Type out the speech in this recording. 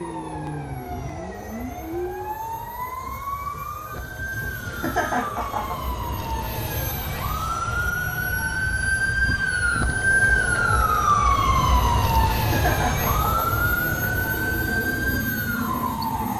(no speech)